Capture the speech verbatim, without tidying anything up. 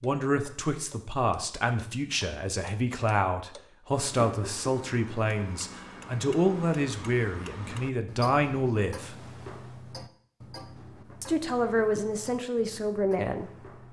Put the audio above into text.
wandereth twixt the past and the future as a heavy cloud, hostile to sultry plains, and to all that is weary and can neither die nor live. Mister Tulliver was an essentially sober man.